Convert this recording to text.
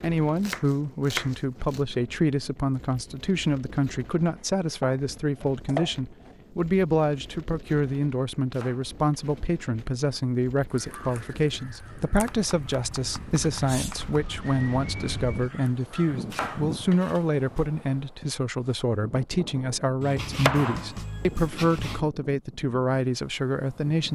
Anyone who, wishing to publish a treatise upon the constitution of the country, could not satisfy this threefold condition, would be obliged to procure the endorsement of a responsible patron possessing the requisite qualifications. The practice of justice is a science which, when once discovered and diffused, will sooner or later put an end to social disorder by teaching us our rights and duties. They prefer to cultivate the two varieties of sugar earth the nation